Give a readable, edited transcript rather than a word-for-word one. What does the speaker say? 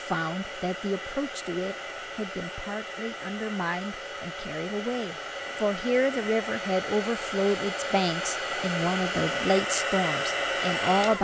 found that the approach to it had been partly undermined and carried away, for here the river had overflowed its banks in one of the late storms, and all about